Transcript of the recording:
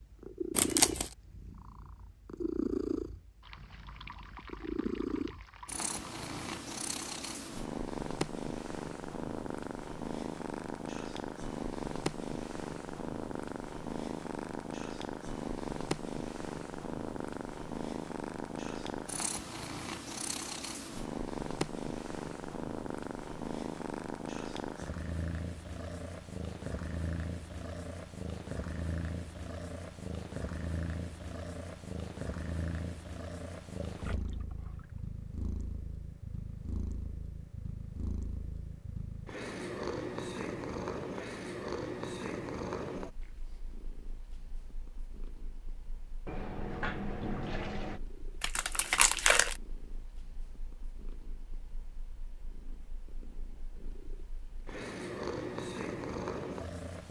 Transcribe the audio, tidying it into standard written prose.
(no speech)